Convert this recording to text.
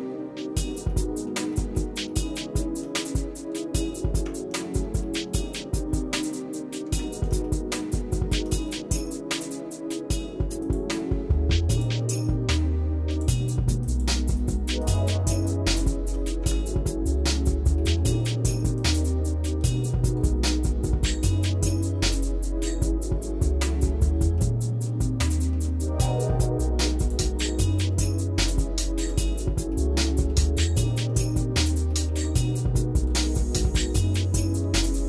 (no speech)